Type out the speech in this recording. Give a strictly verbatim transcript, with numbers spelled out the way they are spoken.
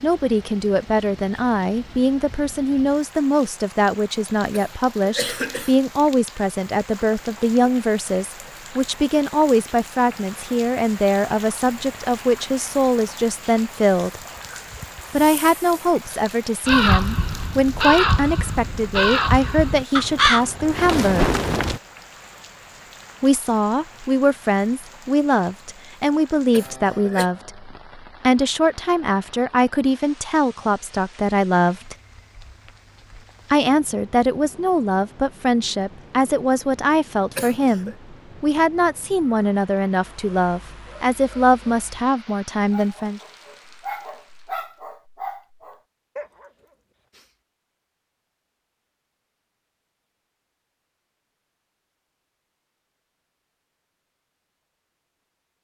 Nobody can do it better than I, being the person who knows the most of that which is not yet published, being always present at the birth of the young verses, which begin always by fragments here and there of a subject of which his soul is just then filled. But I had no hopes ever to see him, when quite unexpectedly I heard that he should pass through Hamburg. We saw, we were friends, we loved, and we believed that we loved. And a short time after, I could even tell Klopstock that I loved. I answered that it was no love but friendship, as it was what I felt for him. We had not seen one another enough to love, as if love must have more time than friendship.